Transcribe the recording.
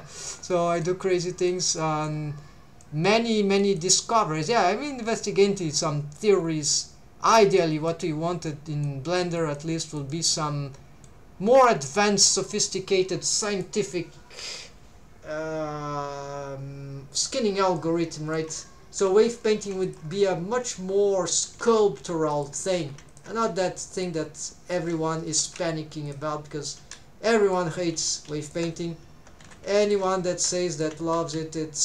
So I do crazy things and many discoveries. Yeah, I'm investigating some theories. Ideally, what we wanted in Blender at least will be some more advanced, sophisticated, scientific skinning algorithm, right? So wave painting would be a much more sculptural thing, and not that thing that everyone is panicking about, because everyone hates wave painting. Anyone that says that loves it, it's